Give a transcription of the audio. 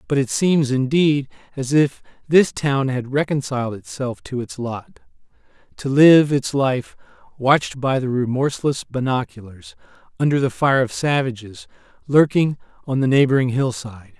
But it seems indeed as if this town had reconciled itself to its lot, to live its life watched by the remorseless binoculars, under the fire of savages, lurking on the neighboring hillside.